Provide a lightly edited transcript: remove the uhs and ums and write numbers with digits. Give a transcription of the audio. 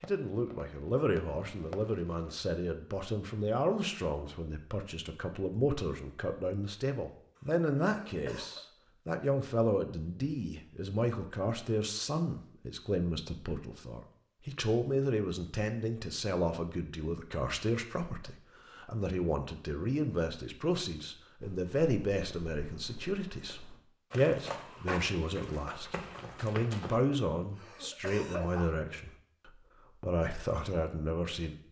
He didn't look like a livery horse, and the liveryman said he had bought him from the Armstrongs when they purchased a couple of motors and cut down the stable. Then in that case, that young fellow at Dundee is Michael Carstairs' son, exclaimed Mr. Portlethorpe. He told me that he was intending to sell off a good deal of the Carstairs property, and that he wanted to reinvest his proceeds in the very best American securities. Yet, there she was at last, coming bows on, straight in my direction. But I thought I had never seen